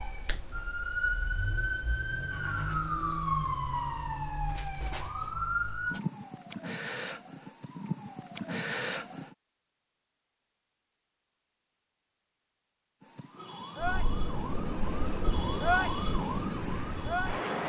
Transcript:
(no speech)